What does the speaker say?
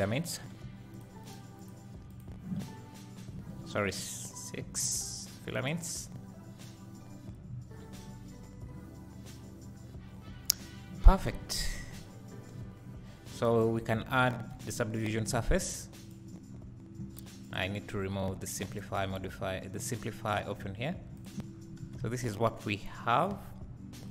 damage. Sorry, 6 filaments. Perfect. So we can add the subdivision surface. I need to remove the simplify option here. So this is what we have.